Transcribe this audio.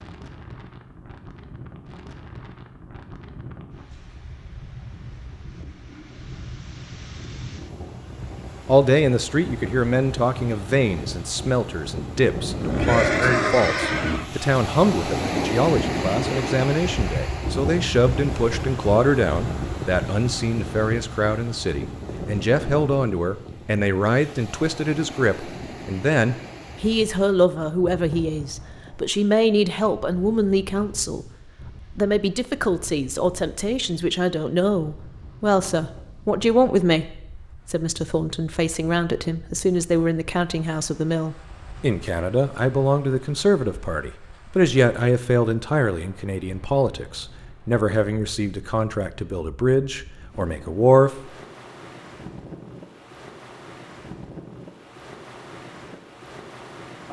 All day in the street you could hear men talking of veins and smelters and dips and deposits and faults. The town hummed with them in geology class on examination day, so they shoved and pushed and clawed her down, that unseen nefarious crowd in the city, and Jeff held on to her, and they writhed and twisted at his grip, and then... He is her lover, whoever he is, but she may need help and womanly counsel. There may be difficulties or temptations which I don't know. Well, sir, what do you want with me? Said Mr. Thornton, facing round at him as soon as they were in the counting-house of the mill. In Canada, I belong to the Conservative Party, but as yet I have failed entirely in Canadian politics, never having received a contract to build a bridge or make a wharf.